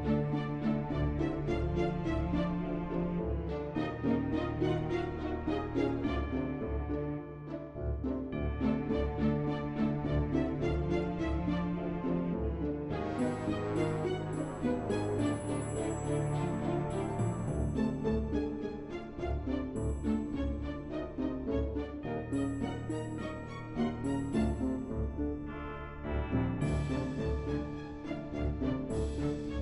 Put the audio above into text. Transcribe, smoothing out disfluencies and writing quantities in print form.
(no speech)